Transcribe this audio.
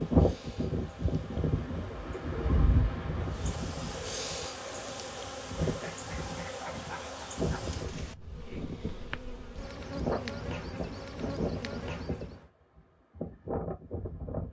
(no speech)